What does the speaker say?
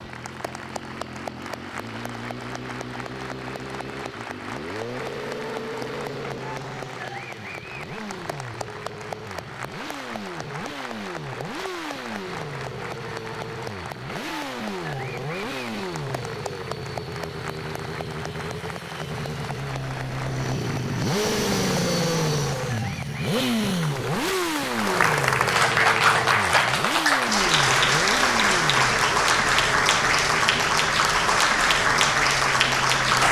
(no speech)